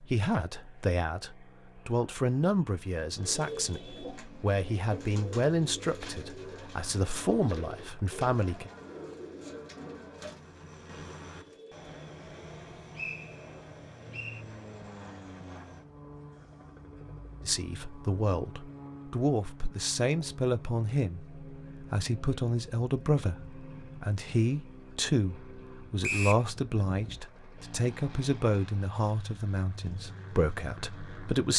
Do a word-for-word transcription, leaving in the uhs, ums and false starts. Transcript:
He had, they add, dwelt for a number of years in Saxony, where he had been well instructed as to the former life and family. Deceive the world. Dwarf put the same spell upon him as he put on his elder brother, and he, too, was at last obliged to take up his abode in the heart of the mountains. Broke out, but it was